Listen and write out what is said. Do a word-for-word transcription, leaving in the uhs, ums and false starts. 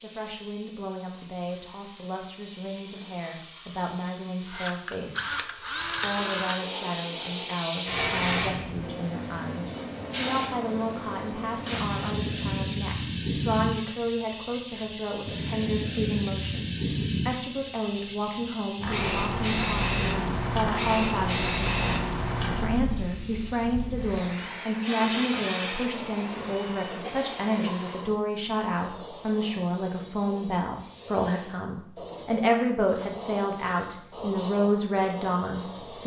The fresh wind blowing up the bay tossed the lustrous rings of hair about Magdalen's pale face. All the rabbit shadows and owls had found refuge in her eyes. She knelt by the little cot and passed her arm under the child's neck, drawing the curly head close to her throat with a tender, soothing motion. Esterbrook Elliott, walking home through the mocking autumn wind, thought all about it with himself. For answer, he sprang into the dory, and snatching his oar, pushed against the old wreck with such energy that the dory shot out from the shore like a foam bell, for all had come, and every boat had sailed out in the rose-red dawn to